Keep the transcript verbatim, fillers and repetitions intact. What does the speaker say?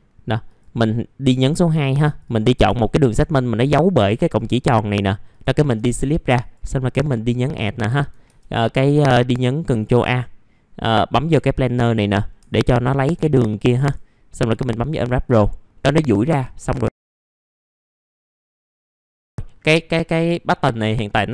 Nè, mình đi nhấn số hai ha, mình đi chọn một cái đường xác minh mà nó giấu bởi cái cụm chỉ tròn này nè. Đó, cái mình đi slip ra, xong rồi cái mình đi nhấn add nè ha. À, cái uh, đi nhấn Ctrl A, à, bấm vô cái planner này nè để cho nó lấy cái đường kia ha. Xong rồi cái mình bấm vô unwrap row, đó nó duỗi ra, xong rồi cái cái cái button này hiện tại